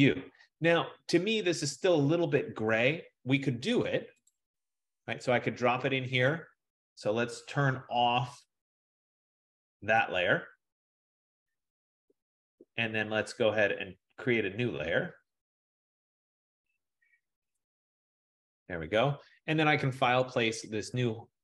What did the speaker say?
you. Now, to me, this is still a little bit gray. We could do it, right? So I could drop it in here. So let's turn off that layer. And then let's go ahead and create a new layer. There we go. And then I can file place this new